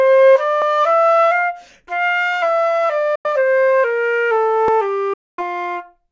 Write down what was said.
(no speech)